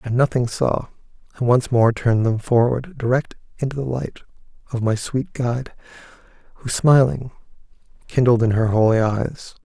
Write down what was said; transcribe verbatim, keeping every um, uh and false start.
and nothing saw, and once more turned them forward, direct into the light of my sweet guide, who, smiling, kindled in her holy eyes